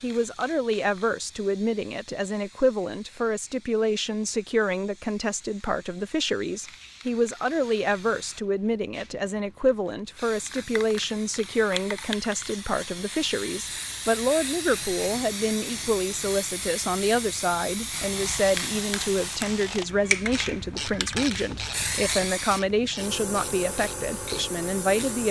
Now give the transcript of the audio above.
He was utterly averse to admitting it as an equivalent for a stipulation securing the contested part of the fisheries. He was utterly averse to admitting it as an equivalent for a stipulation securing the contested part of the fisheries, but Lord Liverpool had been equally solicitous on the other side, and was said even to have tendered his resignation to the Prince Regent if an accommodation should not be effected. Cushman invited the